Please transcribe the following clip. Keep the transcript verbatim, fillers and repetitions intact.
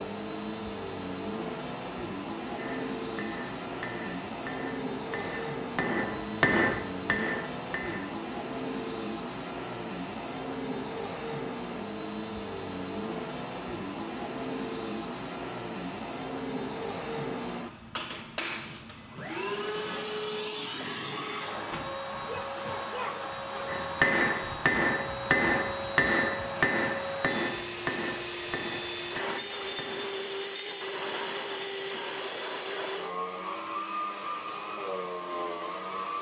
(no speech)